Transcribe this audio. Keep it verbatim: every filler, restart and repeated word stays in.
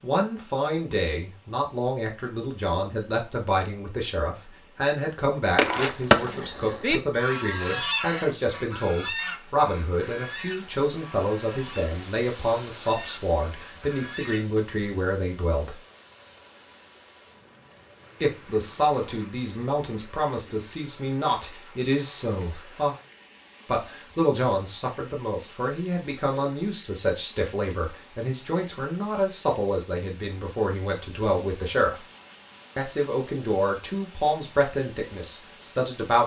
One fine day, not long after Little John had left abiding with the sheriff, and had come back with his worship's cook to the merry greenwood, as has just been told, Robin Hood and a few chosen fellows of his band lay upon the soft sward beneath the greenwood tree where they dwelled. If the solitude these mountains promise deceives me not, it is so. Ah, but Little John suffered the most, for he had become unused to such stiff labor, and his joints were not as supple as they had been before he went to dwell with the sheriff. Massive oaken door, two palms' breadth in thickness, studded about